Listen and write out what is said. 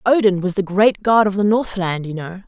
Odin was the great god of the Northland, you know.